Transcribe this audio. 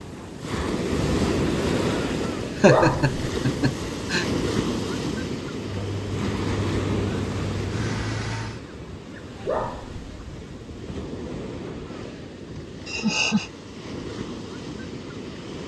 Wow. Wow.